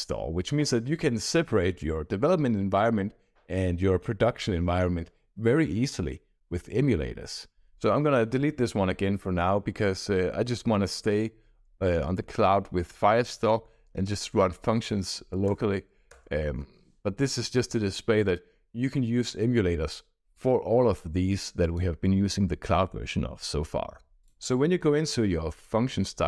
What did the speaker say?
store, which means that you can separate your development environment and your production environment very easily with emulators. So I'm going to delete this one again for now, because I just want to stay on the cloud with Firestore and just run functions locally. But this is just to display that you can use emulators for all of these that we have been using the cloud version of so far. So when you go into your functions